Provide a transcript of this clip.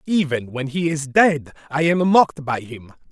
Even when he is dead, I am mocked by him.